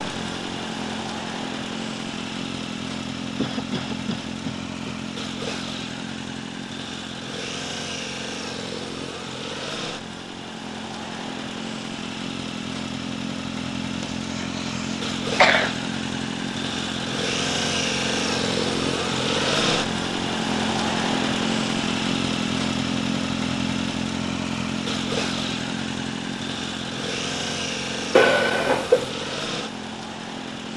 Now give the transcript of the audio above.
(no speech)